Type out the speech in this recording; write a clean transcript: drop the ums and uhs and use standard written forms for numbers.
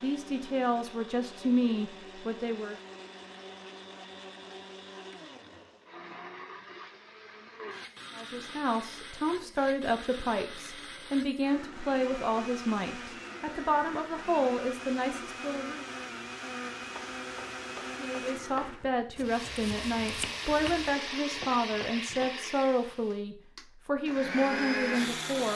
These details were just to me what they were. At his house, Tom started up the pipes and began to play with all his might. At the bottom of the hole is the nicest little room. He made a soft bed to rest in at night. The boy went back to his father and said sorrowfully, for he was more hungry than before,